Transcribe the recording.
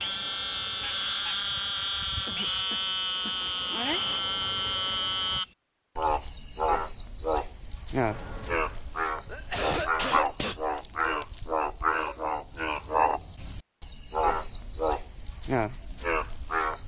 Yeah. Yeah.